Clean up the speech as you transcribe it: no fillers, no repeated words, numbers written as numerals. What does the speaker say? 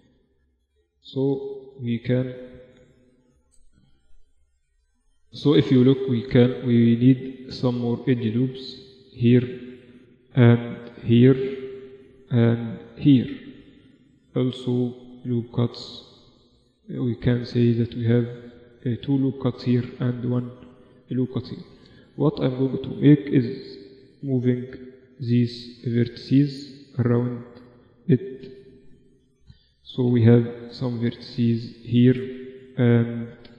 So we can, so if you look, we need some more edge loops here and here and here. Also loop cuts, we can say that we have 2 loop cuts here and 1 loop cut here. What I'm going to make is moving these vertices around it. So we have some vertices here and